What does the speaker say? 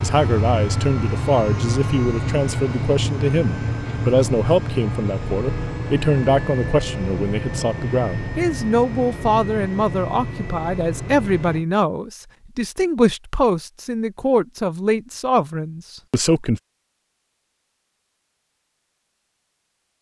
His haggard eyes turned to Defarge as if he would have transferred the question to him, but as no help came from that quarter, they turned back on the questioner when they had sought the ground. His noble father and mother occupied, as everybody knows, distinguished posts in the courts of late sovereigns. Was so confused